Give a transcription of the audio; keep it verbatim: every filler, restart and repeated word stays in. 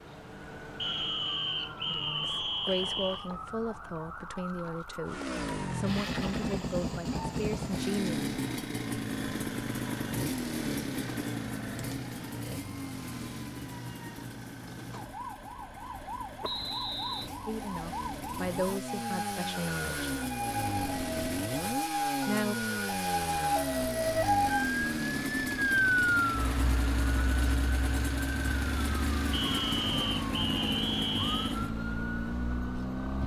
Grace walking full of thought between the other two, somewhat comforted both by his fierce and genius. Enough by those who had special knowledge. Now,